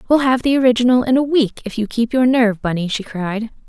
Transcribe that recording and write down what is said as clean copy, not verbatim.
We'll have the original in a week if you keep your nerve, Bunny, she cried.